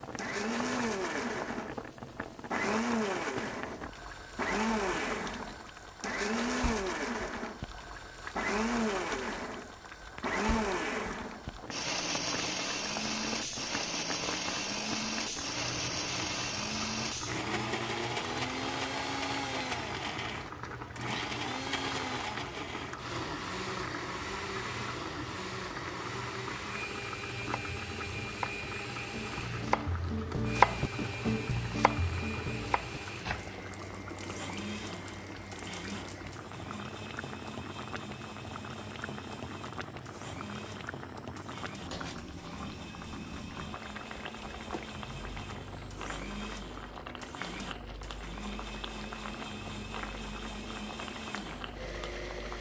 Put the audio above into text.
(no speech)